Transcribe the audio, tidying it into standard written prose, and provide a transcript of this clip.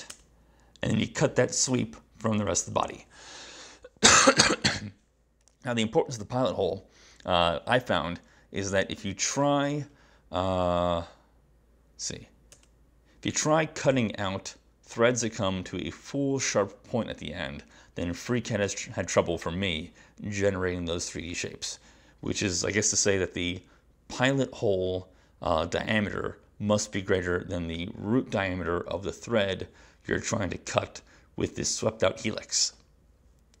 and then you cut that sweep from the rest of the body. Now, the importance of the pilot hole, I found, is that if you try, if you try cutting out threads that come to a full sharp point at the end, then FreeCAD has had trouble, for me, generating those 3D shapes, which is, I guess, to say that the pilot hole diameter must be greater than the root diameter of the thread you're trying to cut with this swept out helix.